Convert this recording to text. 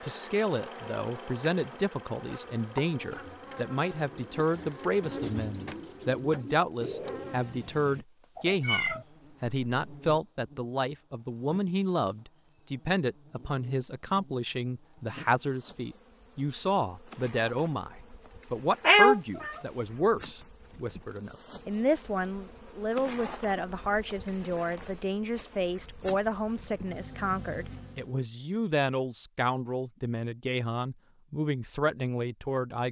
To scale it, though, presented difficulties and danger that might have deterred the bravest of men, that would doubtless have deterred Gahan, had he not felt that the life of the woman he loved depended upon his accomplishing the hazardous feat. "You saw the dead Omai, but what heard you that was worse?" whispered another. In this one, little was said of the hardships endured, the dangers faced, or the homesickness conquered. "It was you then, old scoundrel?" demanded Gahan, moving threateningly toward